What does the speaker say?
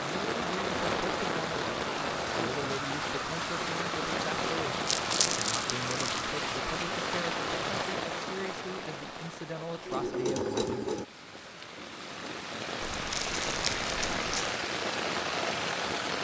A little lady used to clench her hands over the back door, not being able to sleep because of the fear that something as seriously as the incidental atrocity of living